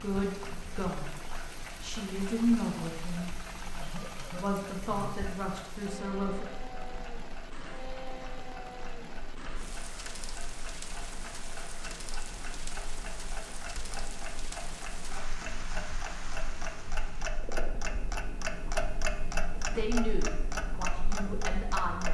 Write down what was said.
Good God, she is in love with him, was the thought that rushed through Sir Wilfrid. They knew what you and I